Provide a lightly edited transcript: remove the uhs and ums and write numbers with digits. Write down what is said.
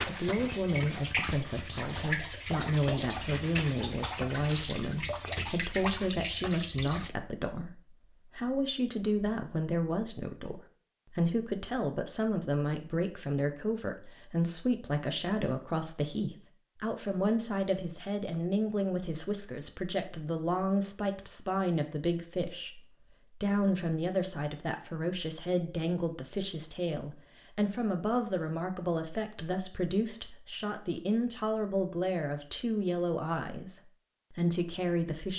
The old woman, as the Princess called her, not knowing that her real name was the Wise Woman, had told her that she must knock at the door. How was she to do that when there was no door? And who could tell but some of them might break from their covert and sweep like a shadow across the heath? Out from one side of his head and mingling with his whiskers projected the long spiked spine of the big fish. Down from the other side of that ferocious head dangled the fish's tail, and from above the remarkable effect thus produced shot the intolerable glare of 2 yellow eyes. And to carry the fish